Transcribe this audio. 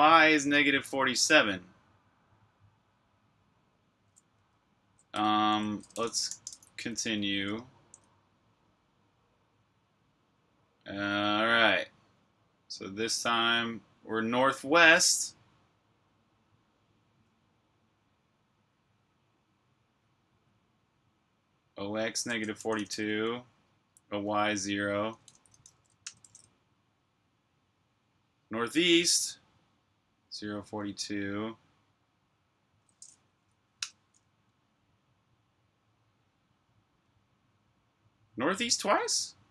Pi is negative 47. Let's continue. Alright. So this time we're northwest. OX negative 42. OY 0. Northeast 0, 42. Northeast twice?